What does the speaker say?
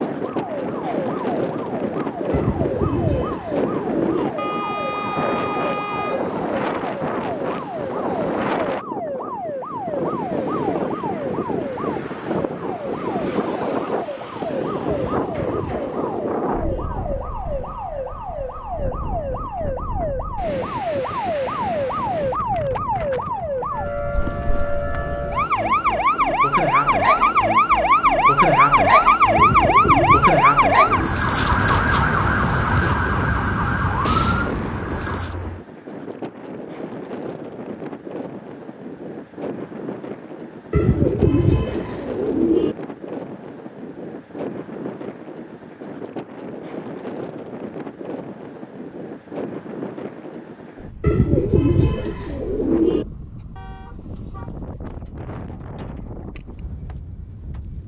(no speech)